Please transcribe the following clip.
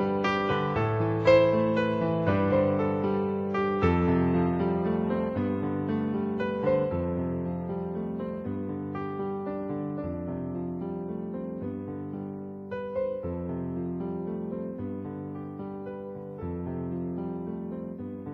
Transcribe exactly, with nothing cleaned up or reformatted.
(no speech)